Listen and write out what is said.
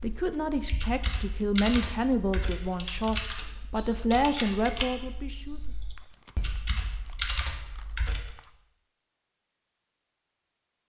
They could not expect to kill many cannibals with one shot, but the flesh and report would be sure to...